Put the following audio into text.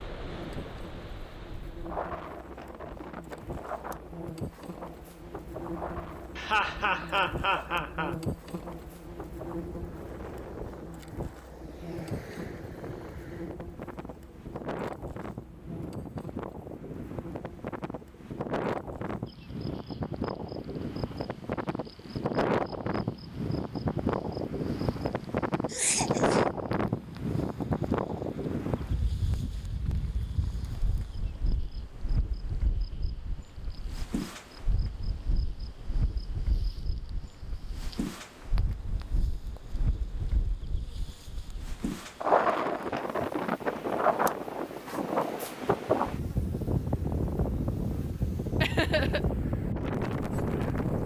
(no speech)